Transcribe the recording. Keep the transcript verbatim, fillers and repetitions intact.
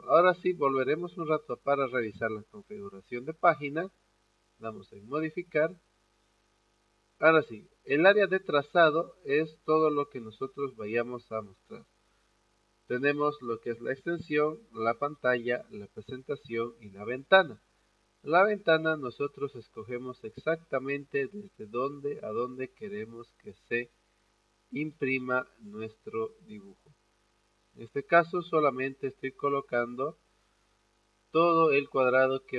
Ahora sí, volveremos un rato para revisar la configuración de página. Damos en modificar. Ahora sí, el área de trazado es todo lo que nosotros vayamos a mostrar. Tenemos lo que es la extensión, la pantalla, la presentación y la ventana. La ventana nosotros escogemos exactamente desde dónde a dónde queremos que se imprima nuestro dibujo. En este caso solamente estoy colocando todo el cuadrado que